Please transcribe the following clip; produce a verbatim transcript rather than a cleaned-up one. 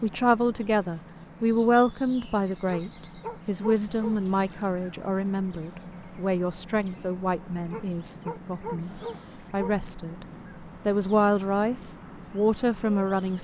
We travelled together. We were welcomed by the great. His wisdom and my courage are remembered. Where your strength, O white men, is forgotten. I rested. There was wild rice, water from a running